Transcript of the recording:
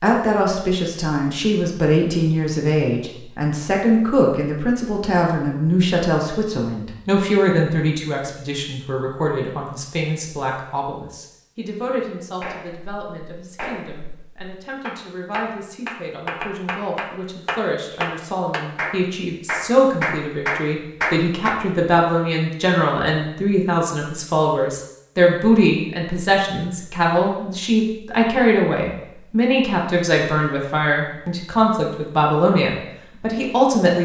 At that auspicious time she was but 18 years of age, and second cook in the principal tavern of Neuchâtel, Switzerland. No fewer than 32 expeditions were recorded on his famous black obelisk. He devoted himself to the development of his kingdom, and attempted to revive his sea trade on the Persian Gulf, which had flourished under Solomon. He achieved so complete a victory that he captured the Babylonian general and 3,000 of his followers. Their booty and possessions, cattle, sheep, I carried away. Many captives I burned with fire, into conflict with Babylonia. But he ultimately